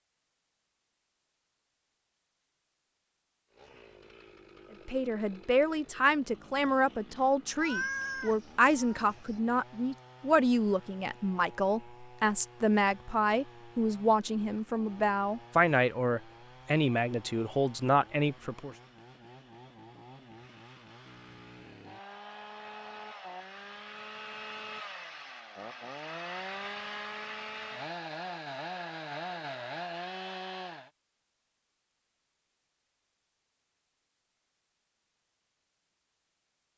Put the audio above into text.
Peter had barely time to clamber up a tall tree, where Eisenkopf could not reach. "What are you looking at, Michael?" asked the magpie, who was watching him from a bough. "Finite, or any magnitude, holds not any proportion."